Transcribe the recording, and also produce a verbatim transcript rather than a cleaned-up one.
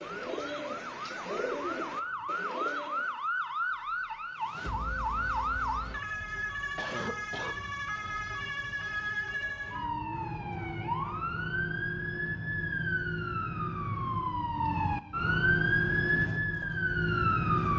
(no speech)